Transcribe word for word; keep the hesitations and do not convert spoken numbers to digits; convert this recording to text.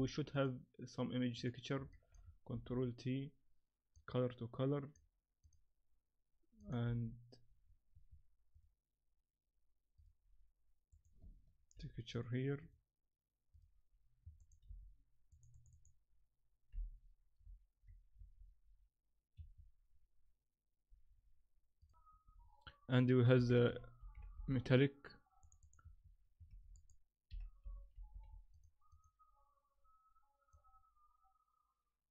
we should have some image texture. Control T, color to color, and texture here. And we have the metallic.